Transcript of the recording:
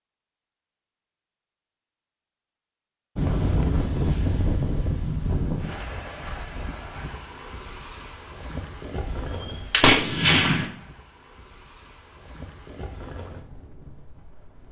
(no speech)